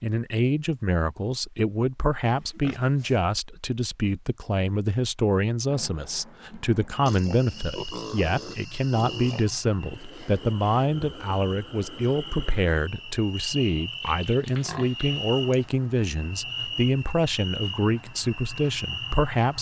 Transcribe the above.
In an age of miracles, it would perhaps be unjust to dispute the claim of the historian Zosimus to the common benefit. Yet it cannot be dissembled that the mind of Alaric was ill prepared to receive, either in sleeping or waking visions, the impression of Greek superstition. Perhaps